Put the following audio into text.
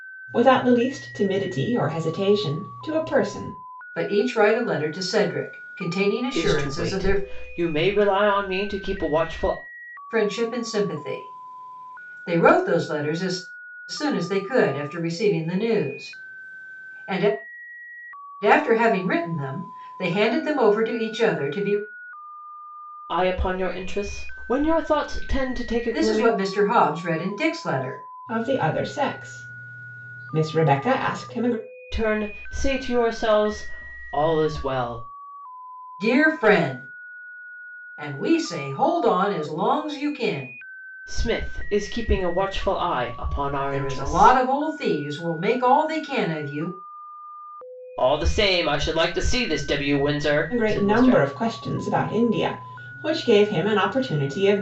without the least timidity or hesitation, to a person. But each write a letter to Cedric, containing assurances of their... You may rely on me to keep a watchful... friendship and sympathy. They wrote those letters as soon as they could after receiving the news. And after having written them, they handed them over to each other to be... eye upon your interests, when your thoughts tend to take a... This is what Mr. Hobbs read in Dick's letter. Of the other sex. Miss Rebecca asked him a... turn, say to yourselves, all is well. Dear friend. And we say hold on as long as you can. Smith is keeping a watchful eye upon our interests. There's a lot of old thieves who will make all they can of you. All the same, I should like to see this W. Windsor. A great number of questions about India, which gave him an opportunity of